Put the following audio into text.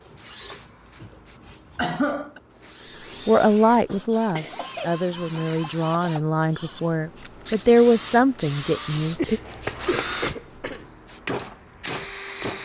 were alight with love. Others were merely drawn and lined with work. But there was something Dick knew